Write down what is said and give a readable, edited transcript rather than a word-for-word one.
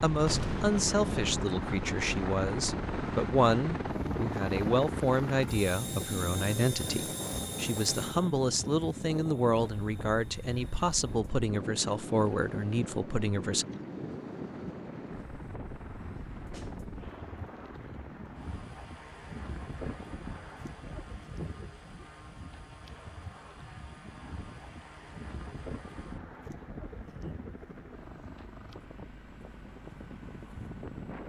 A most unselfish little creature she was, but one who had a well-formed idea of her own identity. She was the humblest little thing in the world in regard to any possible putting of herself forward or needful putting of herself.